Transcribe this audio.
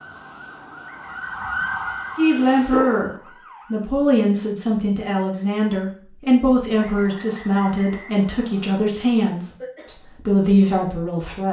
Vive l'Empereur! Napoleon said something to Alexander, and both emperors dismounted and took each other's hands. Though these aren't the real threat.